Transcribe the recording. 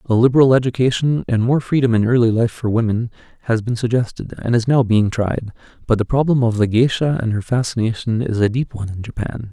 A liberal education and more freedom in early life for women has been suggested and is now being tried, but the problem of the geisha and her fascination is a deep one in Japan.